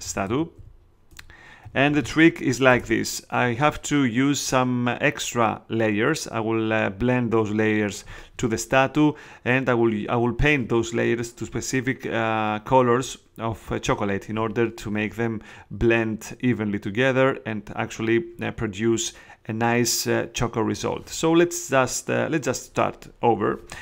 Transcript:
statue. And the trick is like this. I have to use some extra layers. I will blend those layers to the statue, and I will paint those layers to specific colors of chocolate in order to make them blend evenly together and actually produce a nice choco result. So let's just start over.